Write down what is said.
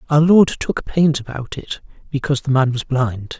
Our Lord took pains about it, because the man was blind.